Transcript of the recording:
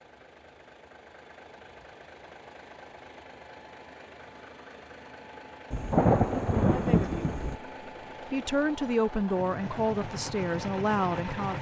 He turned to the open door and called up the stairs in a loud and